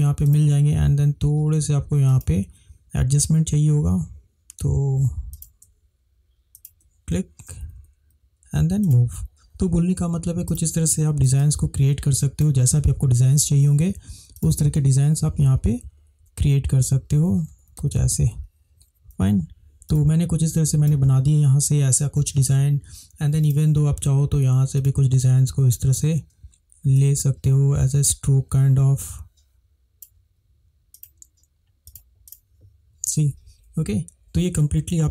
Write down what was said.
यहाँ पे मिल जाएंगे। एंड देन थोड़े से आपको यहाँ पे एडजस्टमेंट चाहिए होगा, तो क्लिक एंड देन मूव। तो बोलने का मतलब है कुछ इस तरह से आप डिज़ाइंस को क्रिएट कर सकते हो। जैसा भी आपको डिज़ाइंस चाहिए होंगे उस तरह के डिज़ाइंस आप यहाँ पे क्रिएट कर सकते हो, कुछ ऐसे। फाइन, तो मैंने कुछ इस तरह से मैंने बना दिए यहाँ से ऐसा कुछ design. And then even though आप चाहो तो यहाँ से भी कुछ डिज़ाइंस को इस तरह से ले सकते हो as a stroke kind of, C. Okay, तो ये कम्प्लीटली आप